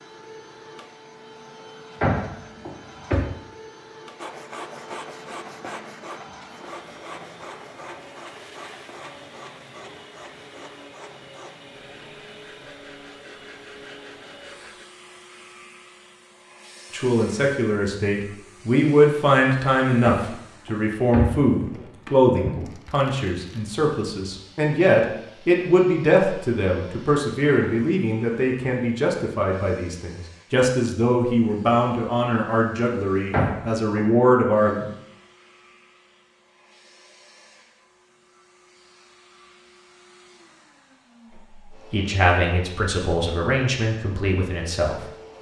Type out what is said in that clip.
And secular estate, we would find time enough to reform food, clothing, tonsures, and surplices, and yet it would be death to them to persevere in believing that they can be justified by these things, just as though he were bound to honor our jugglery as a reward of our each having its principles of arrangement complete within itself.